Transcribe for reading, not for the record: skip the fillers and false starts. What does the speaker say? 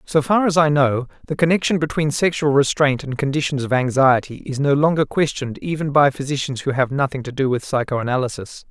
So far as I know, the connection between sexual restraint and conditions of anxiety is no longer questioned even by physicians who have nothing to do with psychoanalysis.